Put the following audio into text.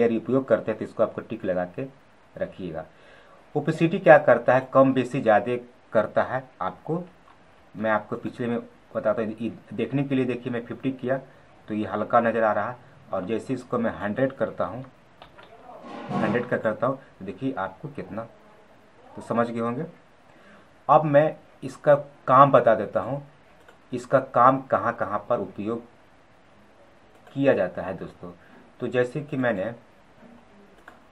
यदि उपयोग करते हैं तो इसको आपको टिक लगा के रखिएगा। ओपेसिटी क्या करता है, कम बेसी ज़्यादा करता है आपको। मैं आपको पिछले में बताता हूँ, देखने के लिए देखिए मैं 50 किया तो ये हल्का नज़र आ रहा है, और जैसे इसको मैं 100 करता हूँ, 100 का करता हूँ तो देखिए आपको कितना, तो समझ गए होंगे। अब मैं इसका काम बता देता हूँ, इसका काम कहाँ कहाँ पर उपयोग किया जाता है दोस्तों। तो जैसे कि मैंने